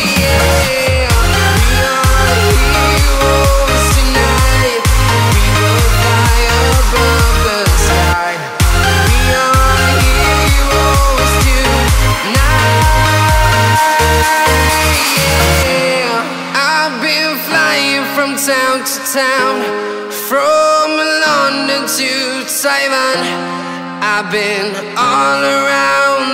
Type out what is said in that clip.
Town to town, from London to Taiwan, I've been all around